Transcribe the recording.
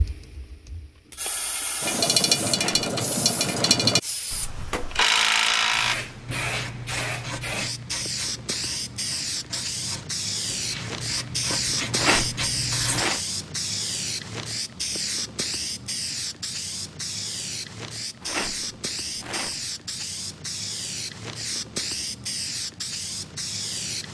(no speech)